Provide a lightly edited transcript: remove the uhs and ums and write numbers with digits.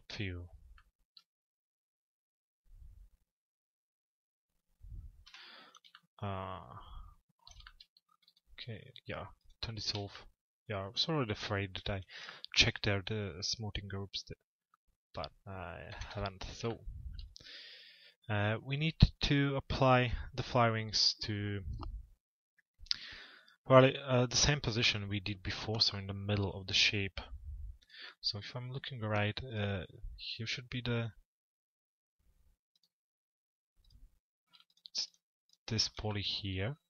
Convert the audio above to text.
view. Okay, yeah, turn this off. Yeah, I was already afraid that I checked there the smoothing groups, but I haven't. So we need to apply the fly wings to the same position we did before, so in the middle of the shape. So if I'm looking right, here should be this poly here.